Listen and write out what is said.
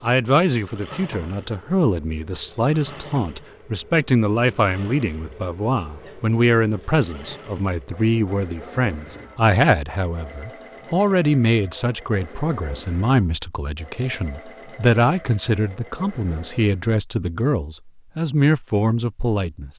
I advise you for the future not to hurl at me the slightest taunt respecting the life I am leading with Bavois when we are in the presence of my 3 worthy friends. I had, however, already made such great progress in my mystical education that I considered the compliments he addressed to the girls as mere forms of politeness.